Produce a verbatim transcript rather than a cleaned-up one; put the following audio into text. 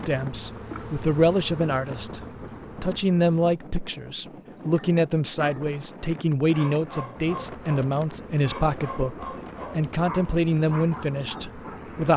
stamps with the relish of an artist, touching them like pictures, looking at them sideways, taking weighty notes of dates and amounts in his pocketbook, and contemplating them when finished, with a